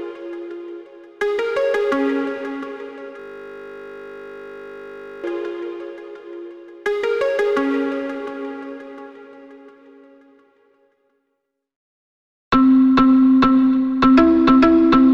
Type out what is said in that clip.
(no speech)